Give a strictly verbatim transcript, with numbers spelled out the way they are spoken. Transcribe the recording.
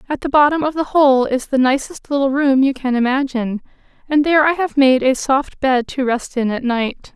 At the bottom of the hole is the nicest little room you can imagine, and there I have made a soft bed to rest in at night.